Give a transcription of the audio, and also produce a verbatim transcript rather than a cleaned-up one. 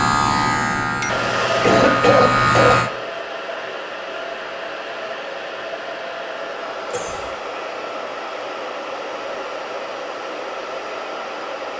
(no speech)